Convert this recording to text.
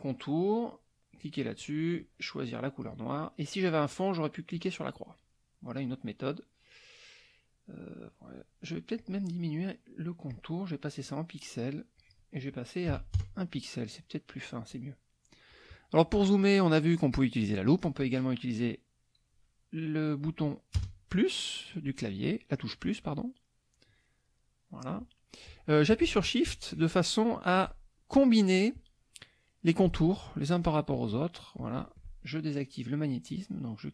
contour, cliquer là-dessus, choisir la couleur noire, et si j'avais un fond, j'aurais pu cliquer sur la croix. Voilà une autre méthode. Je vais peut-être même diminuer le contour, je vais passer ça en pixels, et je vais passer à 1 pixel, c'est peut-être plus fin, c'est mieux. Alors pour zoomer, on a vu qu'on pouvait utiliser la loupe, on peut également utiliser le bouton plus du clavier, la touche plus, pardon. Voilà. J'appuie sur Shift de façon à combiner les contours les uns par rapport aux autres. Voilà. Je désactive le magnétisme, donc je